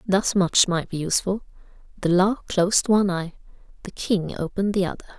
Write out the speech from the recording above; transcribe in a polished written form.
Thus much might be useful. The Law closed one eye, the king opened the other.